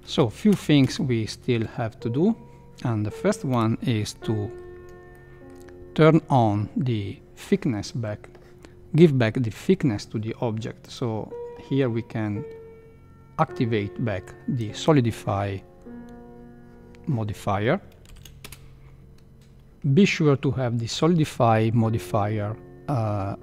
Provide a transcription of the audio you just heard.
So few things we still have to do, and the first one is to turn on the thickness back, give back the thickness to the object. So here we can activate back the solidify modifier. Be sure to have the solidify modifier